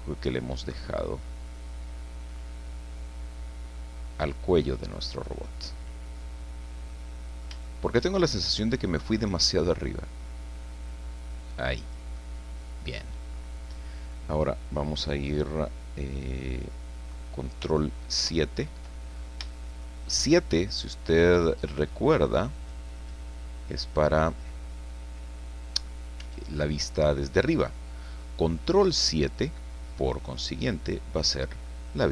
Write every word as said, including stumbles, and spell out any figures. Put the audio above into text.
porque le hemos dejado al cuello de nuestro robot. Porque tengo la sensación de que me fui demasiado arriba. Ahí. Bien. Ahora vamos a ir eh, control siete. siete, si usted recuerda, es para la vista desde arriba. Control siete, por consiguiente, va a ser